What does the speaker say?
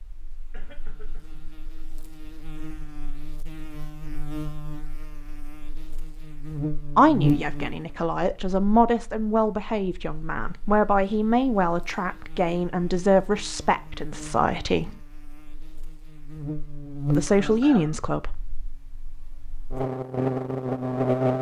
I knew Yevgeny Nikolaevich as a modest and well-behaved young man, whereby he may well attract, gain, and deserve respect in society. The Social Unions Club.